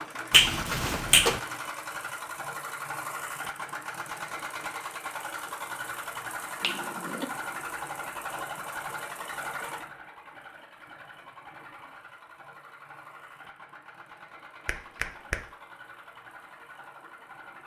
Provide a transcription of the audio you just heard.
(no speech)